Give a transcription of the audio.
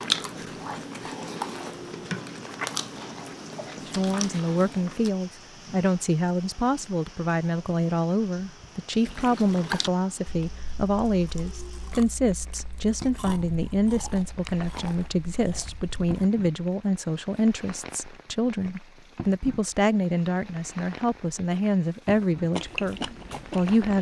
Thorns in the working fields. I don't see how it is possible to provide medical aid all over. The chief problem of the philosophy of all ages consists just in finding the indispensable connection which exists between individual and social interests, children. And the people stagnate in darkness and are helpless in the hands of every village clerk, while you have